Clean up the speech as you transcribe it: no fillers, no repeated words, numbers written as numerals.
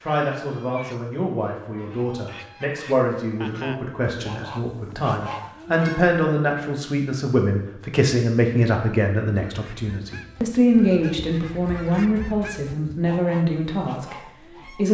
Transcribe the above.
Try that sort of answer when your wife or your daughter next worries you with an awkward question at an awkward time, and depend on the natural sweetness of women for kissing and making it up again at the next opportunity. Endlessly engaged in performing one repulsive and never-ending task is